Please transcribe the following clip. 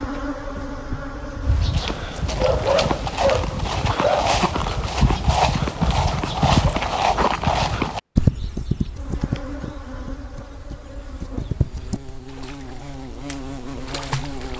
(no speech)